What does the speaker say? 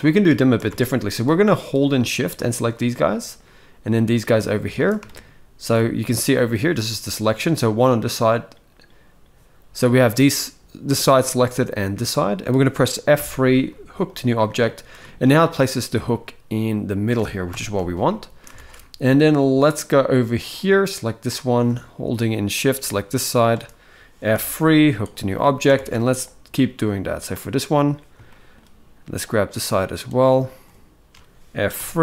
So we can do them a bit differently. So we're going to hold in shift and select these guys, and then these guys over here. So you can see over here, this is the selection. So one on this side. So we have this side selected and this side, and we're going to press F3, hook to new object, and now it places the hook in the middle here, which is what we want. And then let's go over here, select this one, holding in shift, select this side, F3, hook to new object, and let's keep doing that. So for this one, let's grab this side as well, F3.